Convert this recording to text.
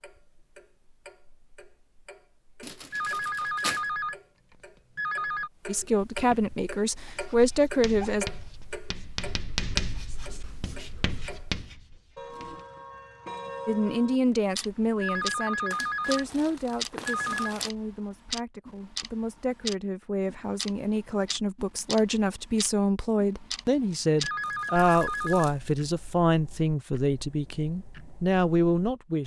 Skilled cabinet makers were as decorative as an Indian dance with Millie in the center. There's no doubt that this is not only the most practical, but the most decorative way of housing any collection of books large enough to be so employed. Then he said, "Wife, it is a fine thing for thee to be king. Now we will not wish